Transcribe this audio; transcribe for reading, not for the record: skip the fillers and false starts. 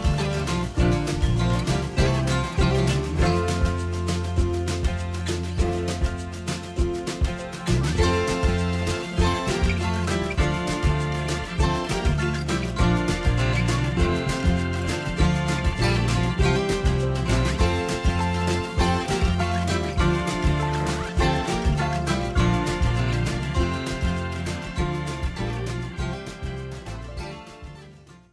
(no speech)